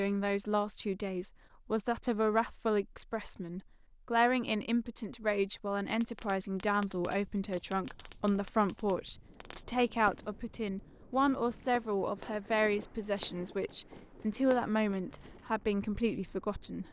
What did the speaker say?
during those last 2 days was that of a wrathful expressman, glaring in impotent rage while an enterprising damsel opened her trunk on the front porch to take out or put in one or several of her various possessions which, until that moment, had been completely forgotten.